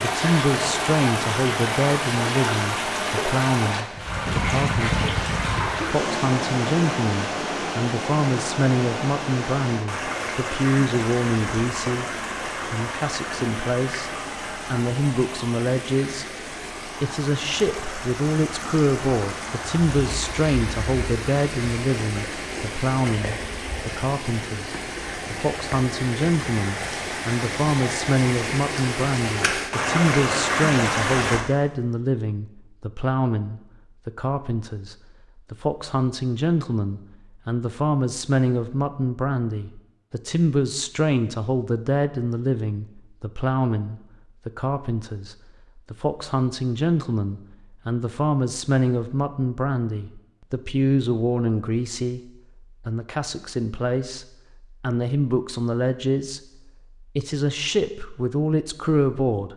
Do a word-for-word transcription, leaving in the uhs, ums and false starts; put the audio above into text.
The timbers strain to hold the dead and the living, the ploughman, the carpenter, fox hunting gentleman, and the farmer's smelling of mutton brandy. The pews are warm and greasy, and the cassocks in place, and the hymn books on the ledges. It is a ship with all its crew aboard. The timbers strain to hold the dead and the living, the ploughman, the carpenters, the fox hunting gentleman, and the farmer's smelling of mutton brandy. The timbers strain to hold the dead and the living, the ploughman, the carpenters, the fox hunting gentleman, and the farmer's smelling of mutton brandy. The timbers strain to hold the dead and the living, the ploughman, the carpenters, the fox hunting gentleman, and the farmer's smelling of mutton brandy. The pews are worn and greasy, and the cassocks in place, and the hymn books on the ledges. It is a ship with all its crew aboard.